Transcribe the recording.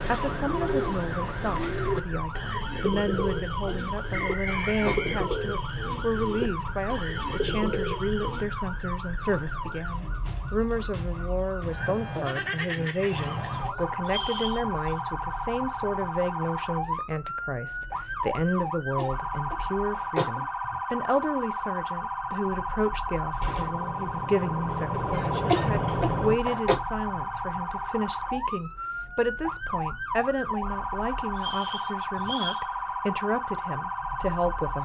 At the summit of the hill they stopped for the ice. The men who had been holding it up by the little band attached to it were relieved by others. The chanters relit their censers and service began. Rumors of the war with Bonaparte and his invasion were connected in their minds with the same sort of vague notions of Antichrist, the end of the world, and pure freedom. An elderly sergeant who had approached the officer while he was giving these explanations had waited in silence for him to finish speaking, but at this point, evidently not liking the officer's remark, interrupted him. To help with the